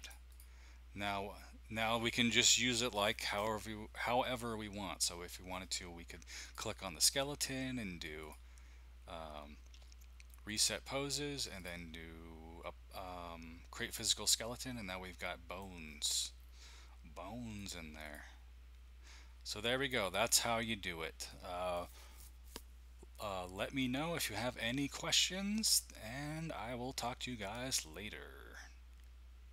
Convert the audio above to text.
Now we can just use it like however we want. So if we wanted to, we could click on the skeleton and do reset poses, and then do create physical skeleton, and now we've got bones in there. So there we go. That's how you do it. Let me know if you have any questions, and I will talk to you guys later.